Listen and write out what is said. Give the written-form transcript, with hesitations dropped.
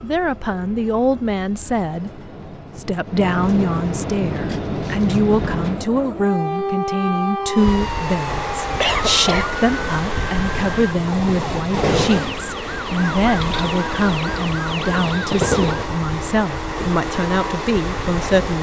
Thereupon the old man said, "Step down yon stair, and you will come to a room containing 2 beds. Shake them up and cover them with white sheets, and then I will come and lie down to sleep myself." It might turn out to be, uncertain